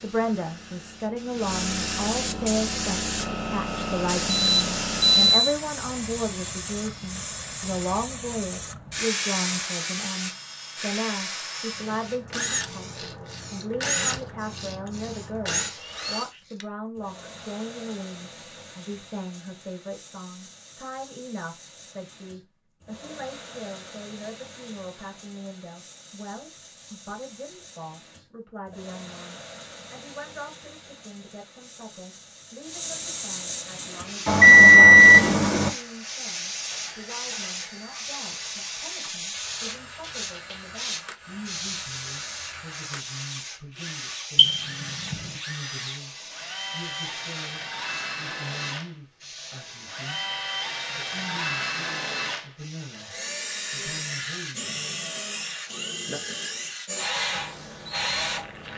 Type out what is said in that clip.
Brenda was scudding along all sails set to catch the rising moon, and everyone on board was rejoicing, for the long voyage was drawing towards an end. Then she gladly cleaned his pipe, and leaning on the taffrail near the girl, watched the brown locks swaying in the wind as he sang her favorite song. "Time enough," said she, but he lay still till he heard the funeral passing the window. "Well, but it didn't fall," replied the young man, and he went off to the kitchen to get some supper, leaving them to chat as long as they could. The moon said, "The wise men cannot doubt that punishment is inseparable from the bad."